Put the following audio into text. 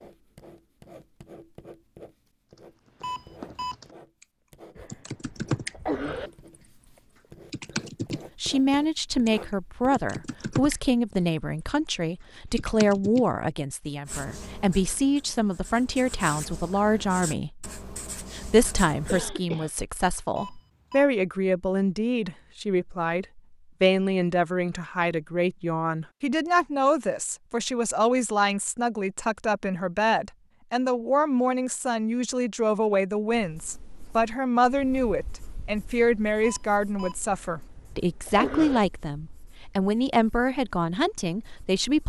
She managed to make her brother, who was king of the neighboring country, declare war against the emperor and besiege some of the frontier towns with a large army. This time her scheme was successful. "Very agreeable indeed," she replied, vainly endeavoring to hide a great yawn. He did not know this, for she was always lying snugly tucked up in her bed, and the warm morning sun usually drove away the winds. But her mother knew it, and feared Mary's garden would suffer. Exactly like them, and when the emperor had gone hunting, they should be